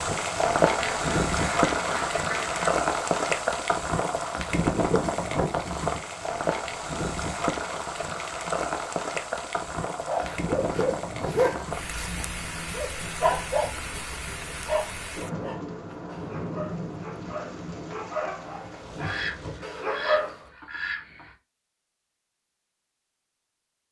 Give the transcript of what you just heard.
(no speech)